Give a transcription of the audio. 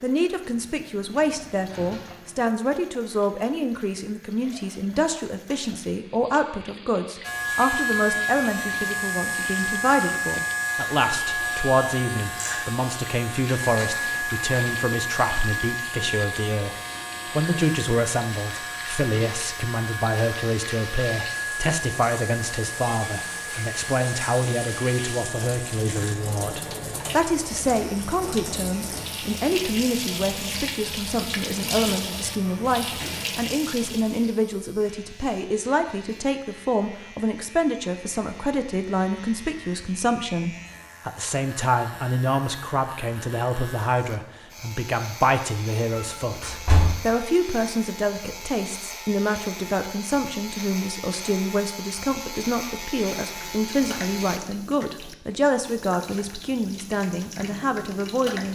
The need of conspicuous waste, therefore, stands ready to absorb any increase in the community's industrial efficiency or output of goods after the most elementary physical wants have been provided for. At last, towards evening, the monster came through the forest, returning from his trap in a deep fissure of the earth. When the judges were assembled, Phyleus, commanded by Hercules to appear, testified against his father and explained how he had agreed to offer Hercules a reward. That is to say, in concrete terms, in any community where conspicuous consumption is an element of the scheme of life, an increase in an individual's ability to pay is likely to take the form of an expenditure for some accredited line of conspicuous consumption. At the same time, an enormous crab came to the help of the Hydra and began biting the hero's foot. There are few persons of delicate tastes in the matter of devout consumption to whom this austere wasteful discomfort does not appeal as intrinsically right and good. A jealous regard for his pecuniary standing and a habit of avoiding